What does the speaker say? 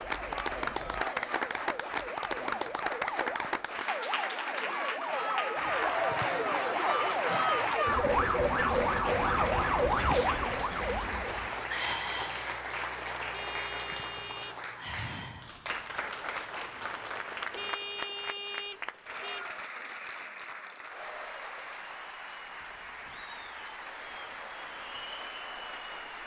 (no speech)